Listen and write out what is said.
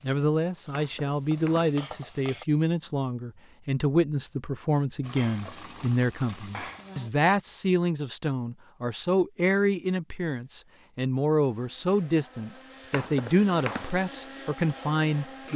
Nevertheless, I shall be delighted to stay a few minutes longer, and to witness the performance again in their company. These vast ceilings of stone are so airy in appearance, and moreover so distant, that they do not oppress or confine